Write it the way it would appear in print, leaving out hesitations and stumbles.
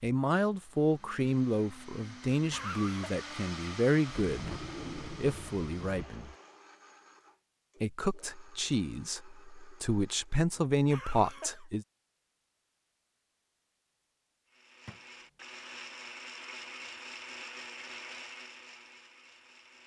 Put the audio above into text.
A mild full cream loaf of Danish Blue that can be very good if fully ripened. A cooked cheese to which Pennsylvania pot is